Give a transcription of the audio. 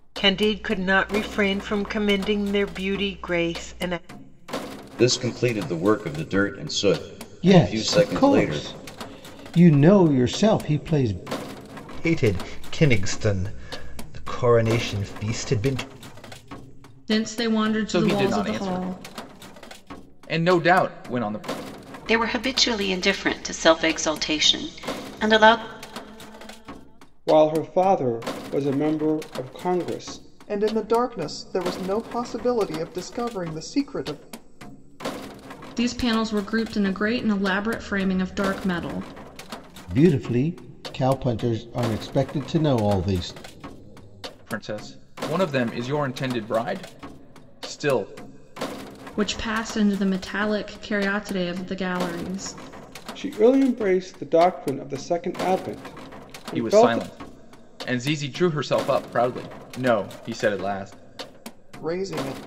Candide could not refrain from commending their beauty, grace, and... This completed the work of the dirt and soot. Yes, a few seconds later... You know yourself he plays... Hated Kynaston. The coronation feast had been... Thence they wandered to the walls of the hall. And no doubt went on the... They were habitually indifferent to self-exaltation, and allowed... While her father was a member of Congress. And in the darkness there was no possibility of discovering the secret of... These panels were grouped in a great and elaborate framing of dark metal. Beautifully, cowpunchers are expected to know all these. Princess, one of them is your intended bride? Still. Which passed into the metallic caryatidae of the galleries. She early embraced the doctrine of the Second Advent. He was silent, and Zizi drew herself up proudly. No, he said at last. Raising it.